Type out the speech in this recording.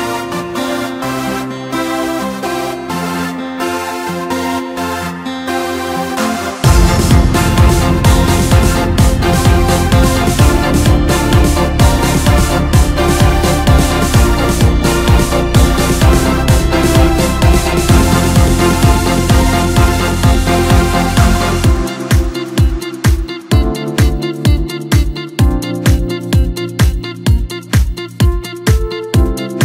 (no speech)